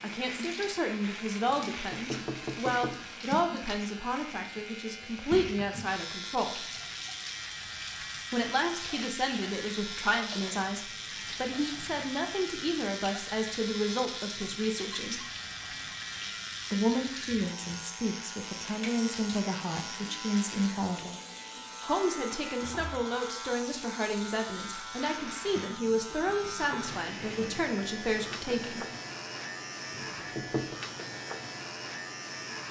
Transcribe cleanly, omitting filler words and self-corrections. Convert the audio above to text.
I can't say for certain because it all depends. Well, it all depends upon a factor which is completely outside our control. When at last he descended, it was with triumph in his eyes, but he said nothing to either of us as to the result of his researches. The woman of Felix's speaks with the tender instinct of a heart which is infallible. Holmes had taken several notes during Mr. Harding's evidence, and I could see that he was thoroughly satisfied with the turn which affairs were taking.